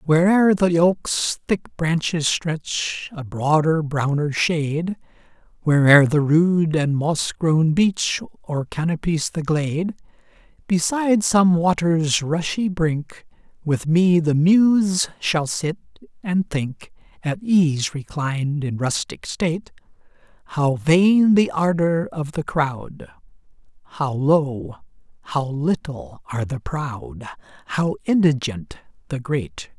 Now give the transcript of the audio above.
Where'er the oak's thick branches stretch a broader, browner shade, where'er the rude and moss-grown beech or canopies the glade, beside some water's rushy brink, with me the Muse shall sit and think, at ease reclined in rustic state, how vain the ardour of the crowd, how low, how little are the proud, how indigent the great.